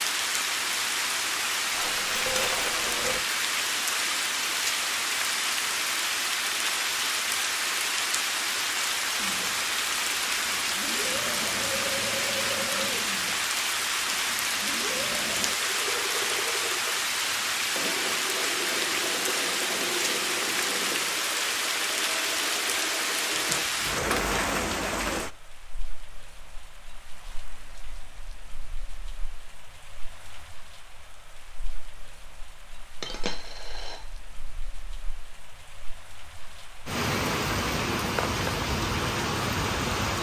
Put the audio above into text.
(no speech)